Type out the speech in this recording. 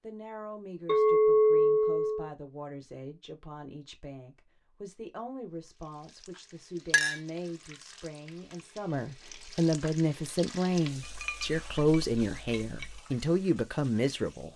The narrow, meager strip of green close by the water's edge upon each bank was the only response which the Sudan made to spring and summer and the beneficent rain. It's your clothes and your hair until you become miserable.